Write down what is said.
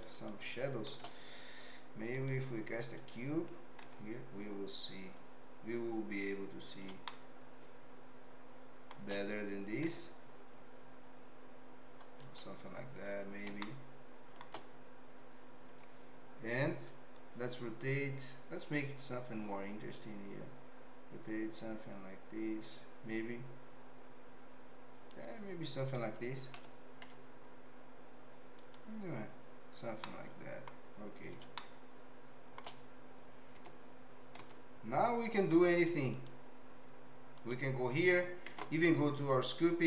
some shadows. Maybe if we cast a cube here, we will be able to see better than this, something like that maybe. And let's rotate, let's make something more interesting here. Rotate something like this, maybe. Maybe something like this. Anyway, something like that. Okay. Now we can do anything. We can go here, even go to our scooping.